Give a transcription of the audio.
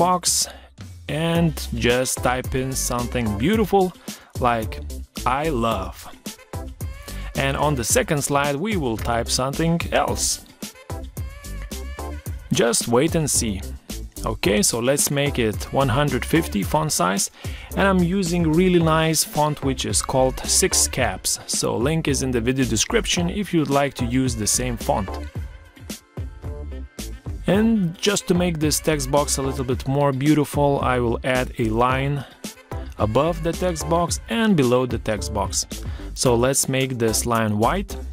box and just type in something beautiful like I love. And on the second slide we will type something else. Just wait and see. Okay, so let's make it 150 font size, and I'm using really nice font which is called 6 Caps, so link is in the video description if you'd like to use the same font. And just to make this text box a little bit more beautiful, I will add a line above the text box and below the text box. So let's make this line white